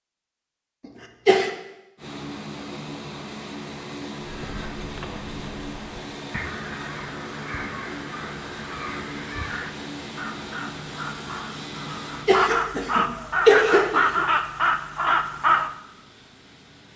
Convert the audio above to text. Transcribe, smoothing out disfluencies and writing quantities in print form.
(no speech)